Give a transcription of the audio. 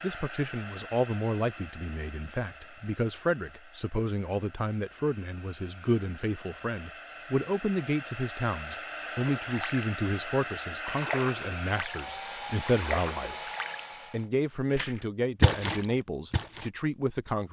This partition was all the more likely to be made, in fact, because Frederick, supposing all the time that Ferdinand was his good and faithful friend, would open the gates of his towns, only to receive into his fortresses conquerors and masters, instead of allies, and gave permission to Gaeta and to Naples to treat with the conquerors.